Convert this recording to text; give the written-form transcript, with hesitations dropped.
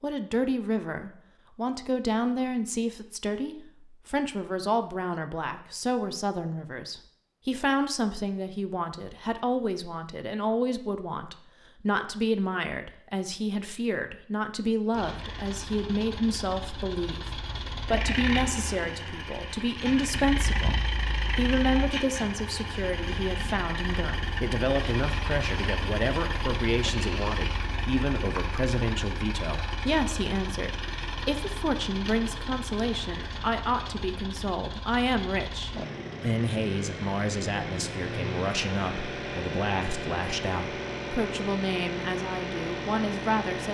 What a dirty river. Want to go down there and see if it's dirty? French rivers all brown or black, so were southern rivers. He found something that he wanted, had always wanted, and always would want. Not to be admired, as he had feared, not to be loved, as he had made himself believe, but to be necessary to people, to be indispensable. He remembered the sense of security he had found in Bern. It developed enough pressure to get whatever appropriations it wanted, even over presidential veto. Yes, he answered. If a fortune brings consolation, I ought to be consoled. I am rich. Thin haze of Mars's atmosphere came rushing up, while the blast lashed out. Approachable name, as I do, one is rather